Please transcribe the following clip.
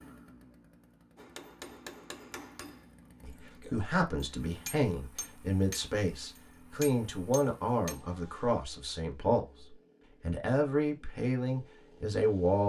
who happens to be hanging in mid-space, clinging to one arm of the cross of St. Paul's. And every paling is a wall